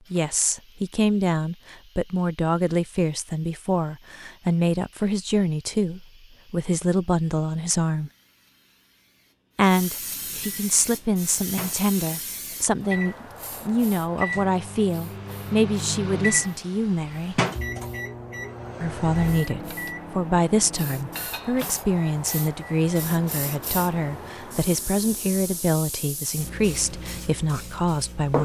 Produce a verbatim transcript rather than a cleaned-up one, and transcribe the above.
Yes, he came down, but more doggedly fierce than before, and made up for his journey too, with his little bundle on his arm. And if you can slip in something tender, something, you know, of what I feel, maybe she would listen to you, Mary. Her father needed, for by this time her experience in the degrees of hunger had taught her that his present irritability was increased, if not caused by